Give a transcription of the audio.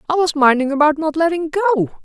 I was minding about not letting go.